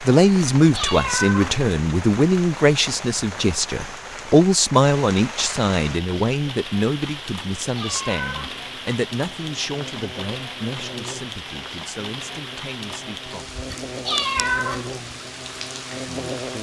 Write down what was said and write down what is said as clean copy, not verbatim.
The ladies move to us in return with a winning graciousness of gesture. All smile on each side in a way that nobody could misunderstand, and that nothing short of the blank national sympathy could so instantaneously prompt.